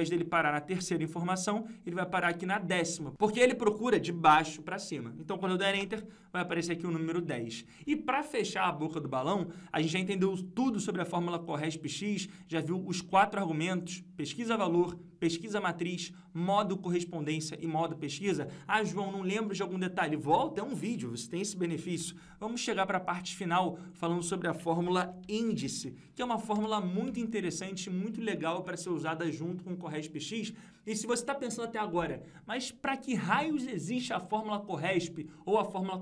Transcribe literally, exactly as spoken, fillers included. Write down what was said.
Ao invés dele parar na terceira informação, ele vai parar aqui na décima, porque ele procura de baixo para cima. Então, quando eu der Enter, vai aparecer aqui o número dez. E para fechar a boca do balão, a gente já entendeu tudo sobre a fórmula CORRESP-X, já viu os quatro argumentos, pesquisa-valor, pesquisa-matriz, modo correspondência e modo pesquisa. Ah, João, não lembro de algum detalhe. Volta, é um vídeo, você tem esse benefício. Vamos chegar para a parte final falando sobre a fórmula índice, que é uma fórmula muito interessante, muito legal para ser usada junto com o CORRESP-X. E se você está pensando até agora, mas para que raios existe a fórmula CORRESP ou a fórmula